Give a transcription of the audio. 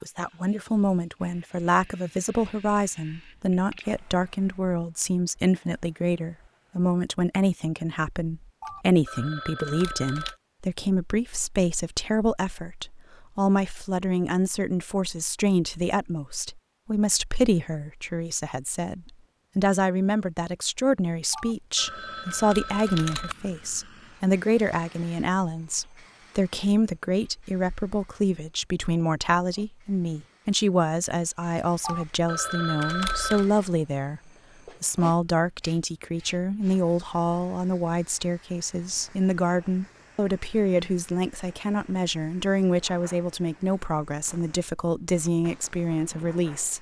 was that wonderful moment when, for lack of a visible horizon, the not yet darkened world seems infinitely greater, a moment when anything can happen, anything be believed in. There came a brief space of terrible effort, all my fluttering, uncertain forces strained to the utmost. We must pity her, Teresa had said, and as I remembered that extraordinary speech, I saw the agony in her face, and the greater agony in Alan's. There came the great, irreparable cleavage between mortality and me, and she was, as I also had jealously known, so lovely there, a small, dark, dainty creature, in the old hall, on the wide staircases, in the garden, followed a period whose length I cannot measure, during which I was able to make no progress in the difficult, dizzying experience of release.